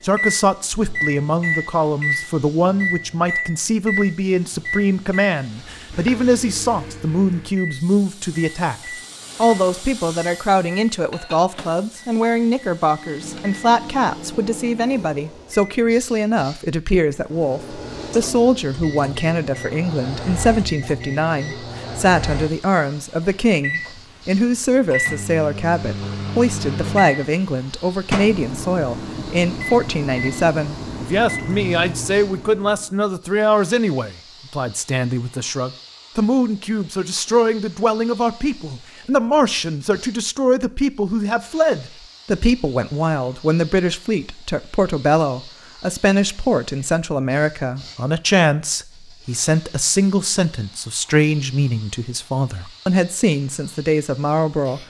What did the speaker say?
Sarka sought swiftly among the columns for the one which might conceivably be in supreme command, but even as he sought, the moon cubes moved to the attack. All those people that are crowding into it with golf clubs and wearing knickerbockers and flat caps would deceive anybody. So curiously enough, it appears that Wolfe, the soldier who won Canada for England in 1759, sat under the arms of the King, in whose service the sailor Cabot hoisted the flag of England over Canadian soil in 1497. If you asked me, I'd say we couldn't last another 3 hours anyway, replied Stanley with a shrug. The moon cubes are destroying the dwelling of our people, and the Martians are to destroy the people who have fled. The people went wild when the British fleet took Portobello, a Spanish port in Central America. On a chance, he sent a single sentence of strange meaning to his father. One had seen since the days of Marlborough